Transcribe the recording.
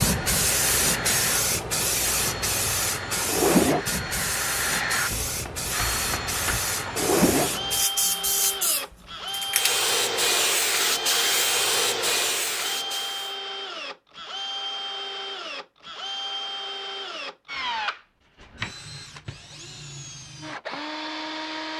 (no speech)